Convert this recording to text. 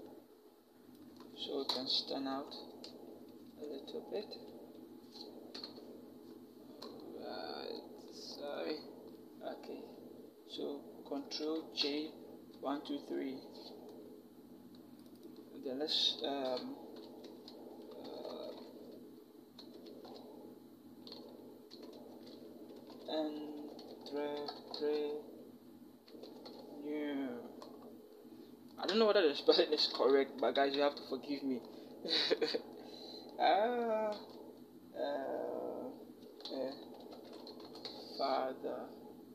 so it can stand out a little bit. Sorry. Okay, so Control J, 1, 2, 3. Then let's entrepreneur. I don't know whether the spelling is correct, but guys, you have to forgive me. Father.